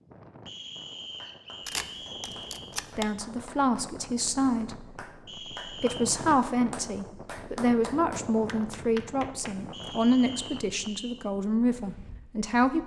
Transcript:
down to the flask at his side. It was half empty, but there was much more than 3 drops in it. On an expedition to the Golden River, and how he